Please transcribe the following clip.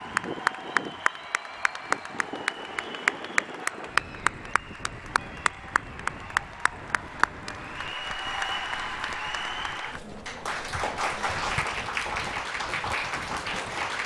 (no speech)